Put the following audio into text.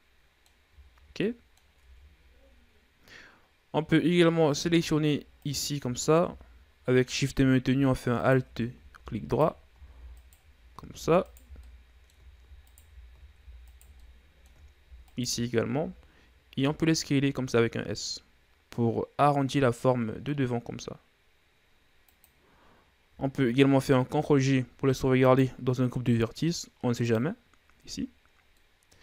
Ok. On peut également sélectionner ici comme ça. Avec Shift et maintenu, on fait un Alt, clic droit. Comme ça. Ici également. Et on peut les scaler comme ça avec un S. Pour arrondir la forme de devant comme ça. On peut également faire un CTRL-G pour les sauvegarder dans un groupe de vertices. On ne sait jamais. Ici.